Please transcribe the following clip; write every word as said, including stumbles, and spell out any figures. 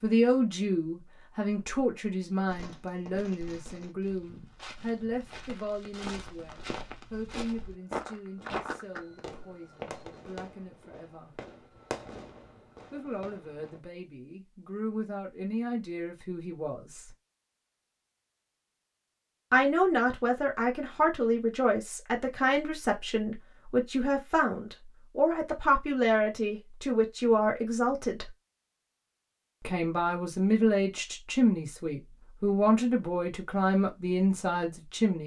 For the old Jew, having tortured his mind by loneliness and gloom, had left the volume in his way, hoping it would instill into his soul the poison that would blacken it forever. Little Oliver, the baby, grew without any idea of who he was. I know not whether I can heartily rejoice at the kind reception which you have found, or at the popularity to which you are exalted. Came by was a middle-aged chimney-sweep, who wanted a boy to climb up the insides of chimneys